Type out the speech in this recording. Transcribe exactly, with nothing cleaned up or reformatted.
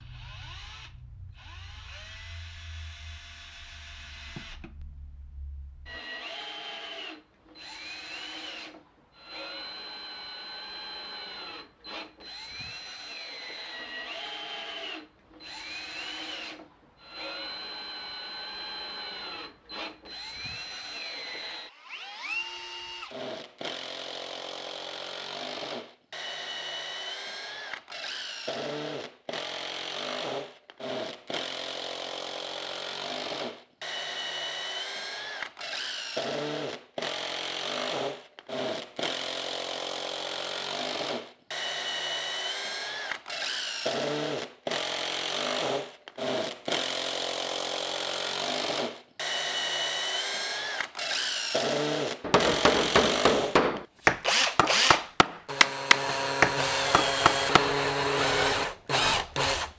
(no speech)